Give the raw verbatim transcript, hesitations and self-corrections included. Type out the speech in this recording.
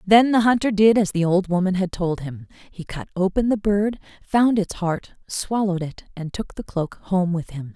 Then the hunter did as the old woman had told him. He cut open the bird, found its heart, swallowed it, and took the cloak home with him.